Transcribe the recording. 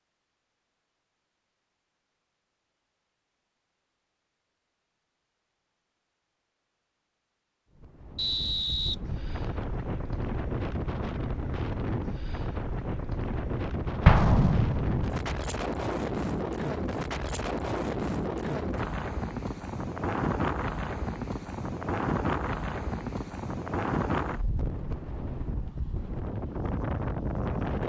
(no speech)